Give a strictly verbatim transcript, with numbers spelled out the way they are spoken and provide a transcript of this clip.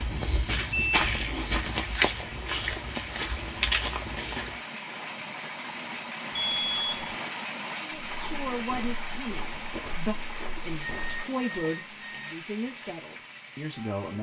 Sure what is coming, but in Toy Bird, everything is settled. Years ago,